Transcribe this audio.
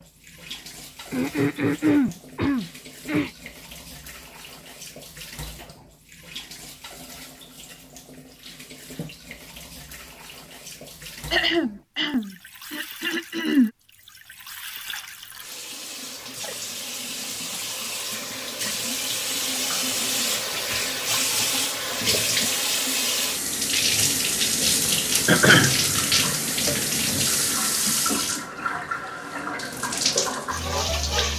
(no speech)